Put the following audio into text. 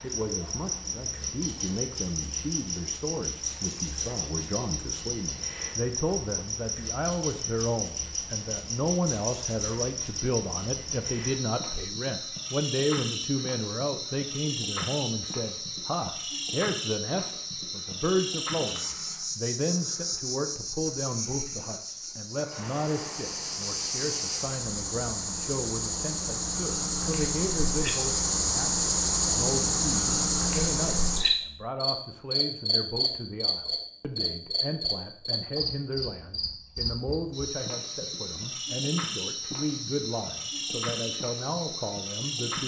It was much less easy to make them sheathe their swords, which he saw were drawn to slay me. They told them that the isle was their own, and that no one else had a right to build on it if they did not pay rent. One day when the two men were out, they came to their home and said, "Ha, here's the nest, but the birds are flown." They then set to work to pull down both the huts, and left not a stick, nor scarce a sign on the ground to show where the tent had stood. So they gave their good host axes, an old key, and a knife, and brought off the slaves and their boat to the isle, to dig and plant and hedge in their land, in the mold which I had set for them, and in short to lead good lives, so that I shall now call them the two